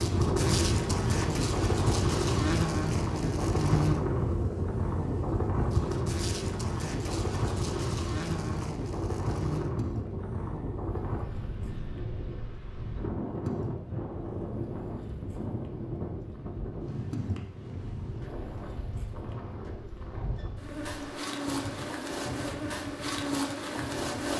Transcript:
(no speech)